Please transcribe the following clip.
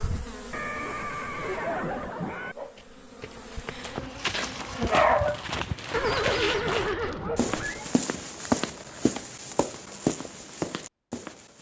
(no speech)